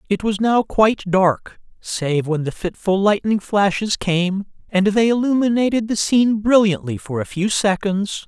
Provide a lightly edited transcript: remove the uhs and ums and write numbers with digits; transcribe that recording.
It was now quite dark, save when the fitful lightning flashes came, and they illuminated the scene brilliantly for a few seconds,